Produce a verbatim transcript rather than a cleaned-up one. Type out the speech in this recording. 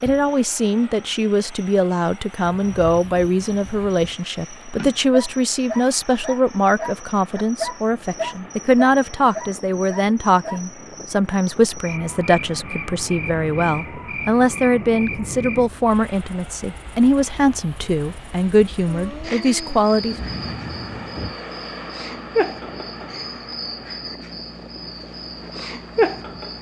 It had always seemed that she was to be allowed to come and go by reason of her relationship, but that she was to receive no special mark of confidence or affection. They could not have talked as they were then talking, sometimes whispering as the Duchess could perceive very well, unless there had been considerable former intimacy. And he was handsome, too, and good-humored, with these qualities.